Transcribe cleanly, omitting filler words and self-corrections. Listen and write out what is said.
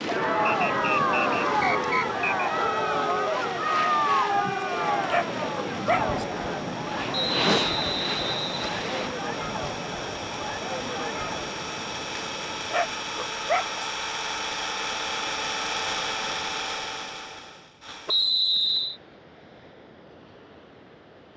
(no speech)